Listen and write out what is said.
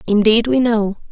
Indeed we know.